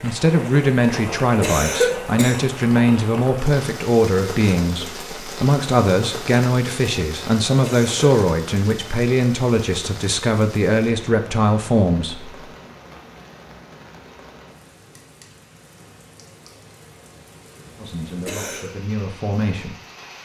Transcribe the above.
Instead of rudimentary trilobites, I noticed remains of a more perfect order of beings. Amongst others, ganoid fishes, and some of those sauroids in which paleontologists have discovered the earliest reptile forms. In the rocks of the Muir Formation.